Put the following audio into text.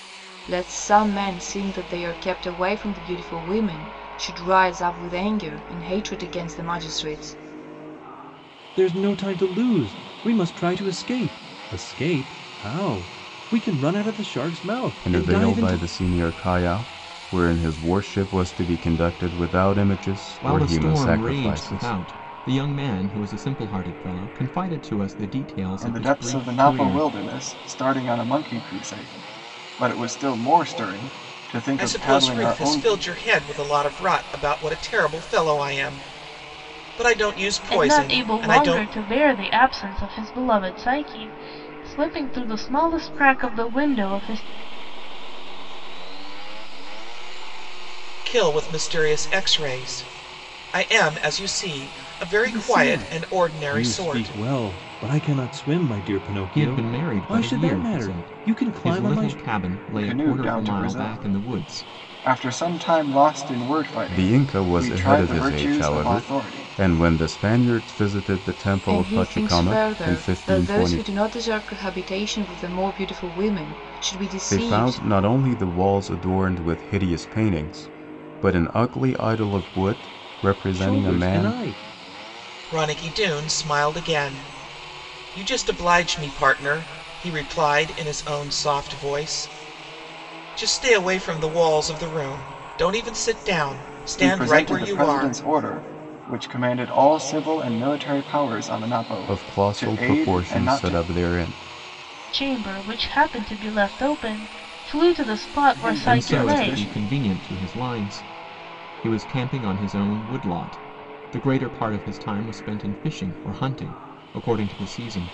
lest some men, seeing that they are kept away from the beautiful women, should rise up with anger and hatred against the magistrates. There's no time to lose. We must try to escape. Escape? How? We can run out of the shark's mouth and dive by the Senior Kaya, wherein his worship was to be conducted without images or human sacrifices. Without, the young man, who was a simple-hearted fellow, confided to us the details in the depths of the Napa wilderness, starting on a monkey crusade. But it was still more stirring to think of paddling our own... I suppose Ruth has filled your head with a lot of rot about what a terrible fellow I am. But I don't use poison, and not able longer to bear the absence of his beloved Psyche, slipping through the smallest crack of the window of his... kill with mysterious X-rays. I am, as you see, a very quiet and ordinary sort. You speak well, but I cannot swim, my dear Pinocchio. He had been married. Why should that matter? You can climb on my cabin, lay a quarter of a mile back in the woods. After some time lost in word fighting, the Inca was ahead of his age, however, and when the Spaniards visited the temple of Pachacamac in 1520, those who do not desire cohabitation with the more beautiful women should be deceived. They found not only the walls adorned with hideous paintings, but an ugly idol of wood representing a man. Ronicky Doon smiled again. "You just oblige me, partner," he replied in his own soft voice. "Just stay away from the walls of the room. Don't even sit down. Stand right where you are." He presented the President's order, which commanded all civil and military powers on the Napo of colossal proportions set up therein. Chamber, which happened to be left open, flew to the spot where Psyche lay. To be convenient to his lines. He was camping on his own woodlot. The greater part of his time was spent in fishing or hunting, according to the season.